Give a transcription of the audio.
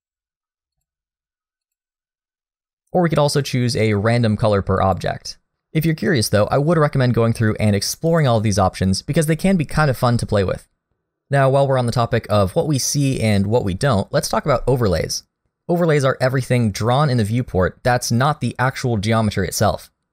Or we could also choose a random color per object. If you're curious though, I would recommend going through and exploring all of these options because they can be kind of fun to play with. Now, while we're on the topic of what we see and what we don't, let's talk about overlays. Overlays are everything drawn in the viewport that's not the actual geometry itself.